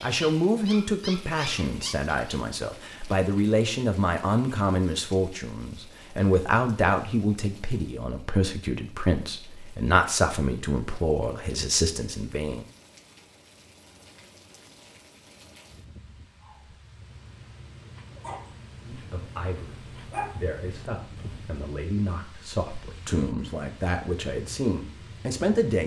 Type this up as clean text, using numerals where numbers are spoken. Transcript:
I shall move him to compassion, said I to myself, by the relation of my uncommon misfortunes, and without doubt he will take pity on a persecuted prince, and not suffer me to implore his assistance in vain. Of ivory. There I stopped, and the lady knocked softly. Tombs like that which I had seen. I spent the day